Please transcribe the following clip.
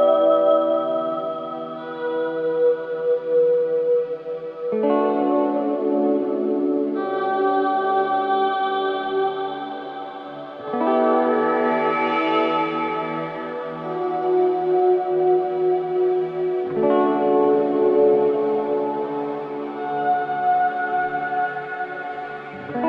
(no speech)